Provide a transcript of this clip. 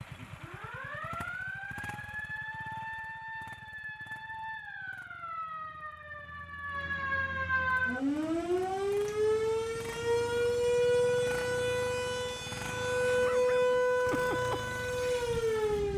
(no speech)